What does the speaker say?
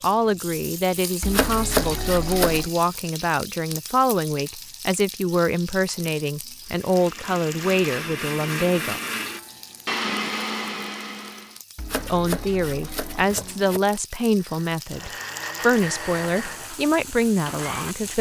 all agree that it is impossible to avoid walking about during the following week as if you were impersonating an old colored waiter with a lumbago. Own theory as to the less painful method. Furnace boiler, you might bring that along because